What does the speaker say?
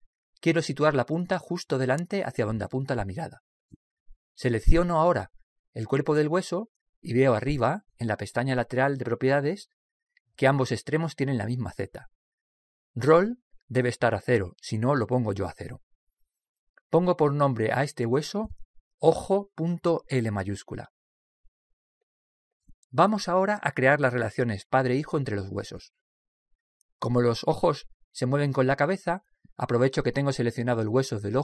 Quiero situar la punta justo delante hacia donde apunta la mirada. Selecciono ahora el cuerpo del hueso y veo arriba, en la pestaña lateral de propiedades, que ambos extremos tienen la misma Z. Roll debe estar a 0, si no lo pongo yo a 0. Pongo por nombre a este hueso ojo.L mayúscula. Vamos ahora a crear las relaciones padre-hijo entre los huesos. Como los ojos se mueven con la cabeza, aprovecho que tengo seleccionado el hueso del ojo